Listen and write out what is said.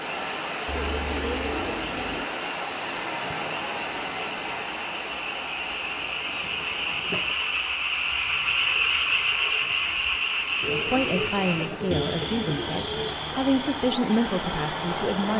Quite as high in the scale as Reason said, having sufficient mental capacity to admire